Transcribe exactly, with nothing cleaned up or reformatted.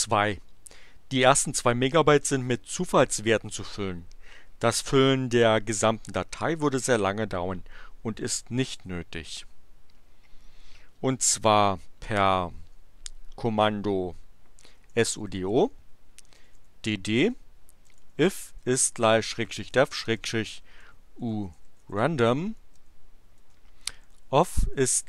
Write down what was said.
zwei. Die ersten zwei Megabyte sind mit Zufallswerten zu füllen. Das Füllen der gesamten Datei würde sehr lange dauern und ist nicht nötig. Und zwar per Kommando sudo dd if ist gleich Schrägstrich def Schrägstrich u random off ist